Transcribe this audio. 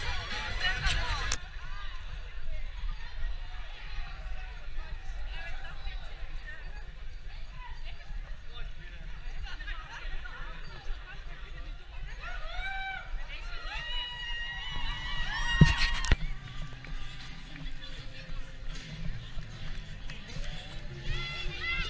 (no speech)